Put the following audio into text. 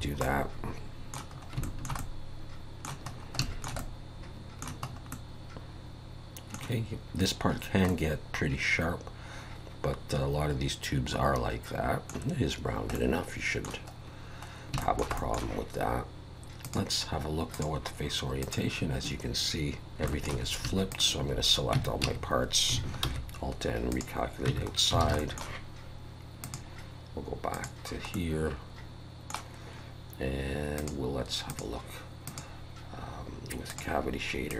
do that. Okay, this part can get pretty sharp, but a lot of these tubes are like that. It is rounded enough, you shouldn't have a problem with that. Let's have a look though at the face orientation. As you can see, everything is flipped, so I'm going to select all my parts, Alt N, recalculate outside. We'll go back to here, and let's have a look with Cavity Shader.